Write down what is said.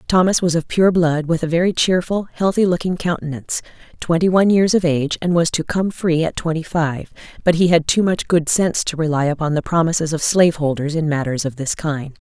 Thomas was of pure blood with a very cheerful, healthy-looking countenance, 21 years of age, and was to come free at 25, but he had too much good sense to rely upon the promises of slaveholders in matters of this kind.